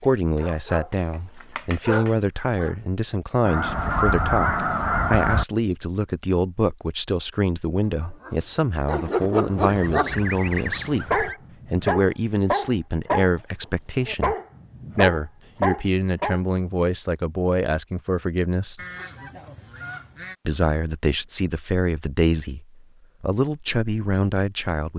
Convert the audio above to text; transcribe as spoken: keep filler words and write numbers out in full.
Accordingly I sat down, and feeling rather tired and disinclined for further talk, I asked leave to look at the old book which still screened the window. Yet somehow the whole environment seemed only asleep, and to wear even in sleep an air of expectation. "Never," he repeated in a trembling voice like a boy asking for forgiveness. Desire that they should see the fairy of the daisy, a little chubby round-eyed child with